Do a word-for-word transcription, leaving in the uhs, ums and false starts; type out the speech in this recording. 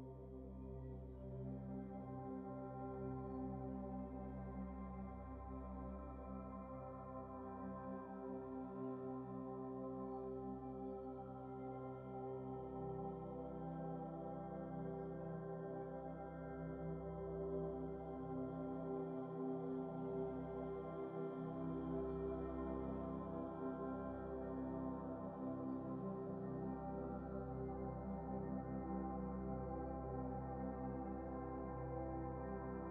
(no speech)